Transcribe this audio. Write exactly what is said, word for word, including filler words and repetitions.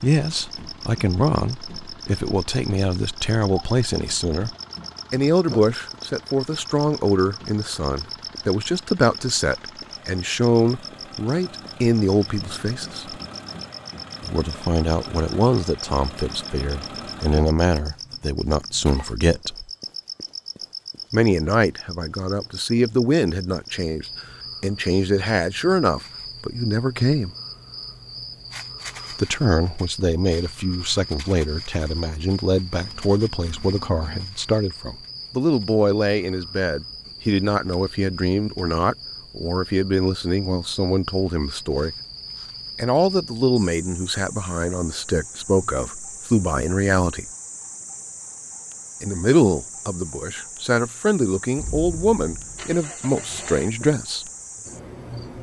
Yes, I can run, if it will take me out of this terrible place any sooner. And the elder bush set forth a strong odor in the sun that was just about to set and shone right in the old people's faces. We're to find out what it was that Tom Phipps feared, and in a manner that they would not soon forget. Many a night have I gone up to see if the wind had not changed, and changed it had, sure enough, but you never came. The turn, which they made a few seconds later, Tad imagined, led back toward the place where the car had started from. The little boy lay in his bed. He did not know if he had dreamed or not, or if he had been listening while someone told him the story. And all that the little maiden who sat behind on the stick spoke of flew by in reality. In the middle of the bush sat a friendly-looking old woman in a most strange dress.